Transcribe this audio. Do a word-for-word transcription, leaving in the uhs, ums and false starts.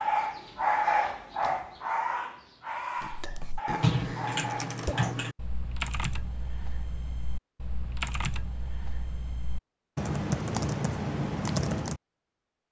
(no speech)